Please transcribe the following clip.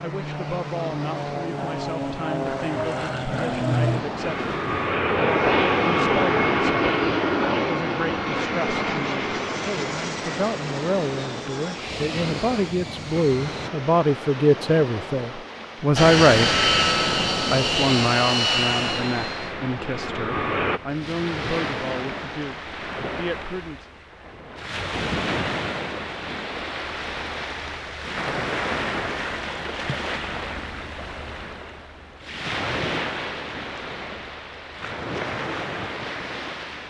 I wished above all not to leave myself time to think over the position I had accepted. In spite of myself, it was a great distress to me. Oh, I've forgotten the railroad, dear. That when a body gets blue, the body forgets everything. Was I right? I flung my arms around her neck and kissed her. I'm going to Bougival with the Duke. Be it prudent.